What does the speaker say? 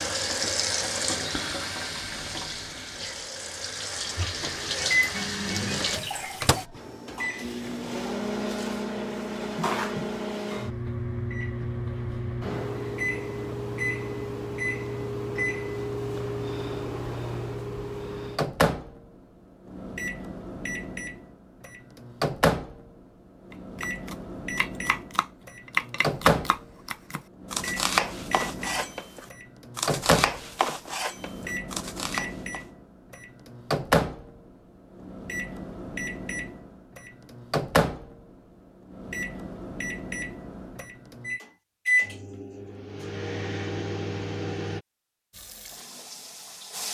(no speech)